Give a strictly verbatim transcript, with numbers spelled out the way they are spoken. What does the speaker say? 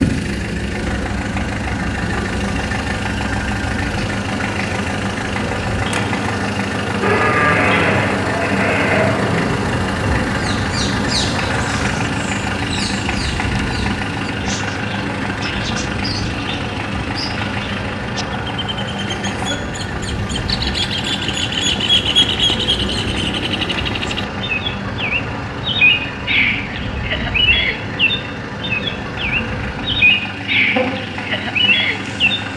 (no speech)